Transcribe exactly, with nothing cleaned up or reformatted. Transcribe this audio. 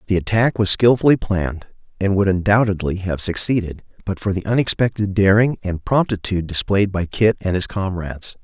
The attack was skillfully planned and would undoubtedly have succeeded, but for the unexpected daring and promptitude displayed by Kit and his comrades.